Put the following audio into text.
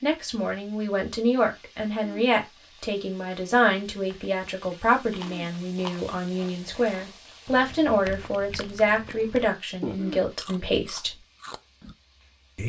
Next morning we went to New York, and Henriette, taking my design to a theatrical property man we knew on Union Square, left an order for its exact reproduction in gilt and paste.